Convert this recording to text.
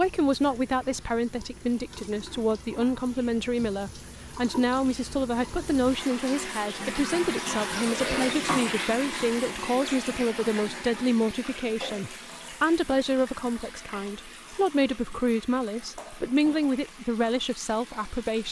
Wycombe was not without this parenthetic vindictiveness towards the uncomplimentary miller, and now Mrs. Tulliver had put the notion into his head, it presented itself to him as a pleasure to do the very thing that would cause Mr. Tulliver the most deadly mortification, and a pleasure of a complex kind, not made up of crude malice, but mingling with it the relish of self-approbation.